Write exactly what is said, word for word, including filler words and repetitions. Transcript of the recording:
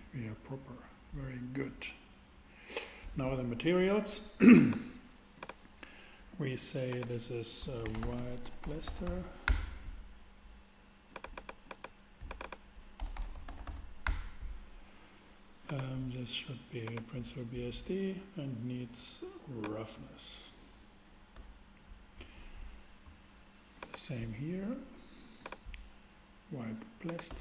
We are proper. Very good. Now the materials. We say this is uh, white plaster. Um, this should be Principal B S D and needs roughness. Same here. White plaster.